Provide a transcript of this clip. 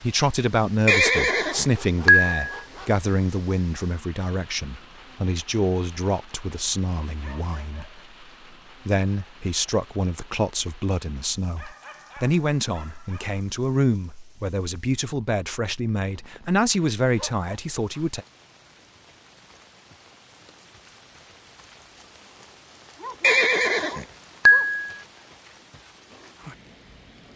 He trotted about nervously, sniffing the air, gathering the wind from every direction, and his jaws dropped with a snarling whine. Then he struck one of the clots of blood in the snow. Then he went on and came to a room where there was a beautiful bed freshly made, and as he was very tired, he thought he would take